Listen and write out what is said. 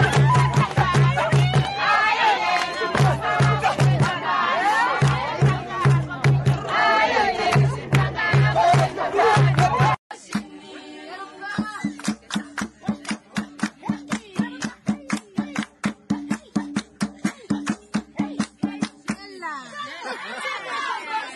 (no speech)